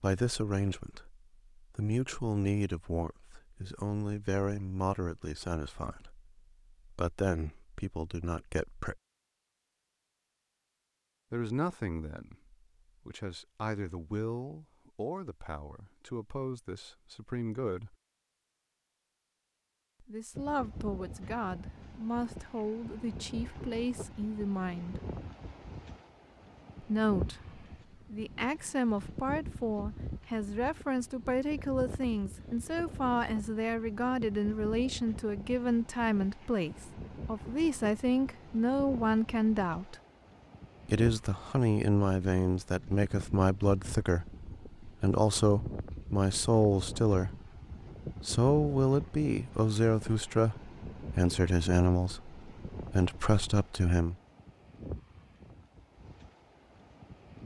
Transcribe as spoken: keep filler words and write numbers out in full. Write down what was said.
By this arrangement, the mutual need of warmth is only very moderately satisfied, but then people do not get pricked. There is nothing, then, which has either the will or the power to oppose this supreme good. This love towards God must hold the chief place in the mind. Note, the axiom of Part four has reference to particular things insofar as they are regarded in relation to a given time and place. Of this, I think, no one can doubt. It is the honey in my veins that maketh my blood thicker, and also my soul stiller. So will it be, O Zarathustra, answered his animals, and pressed up to him.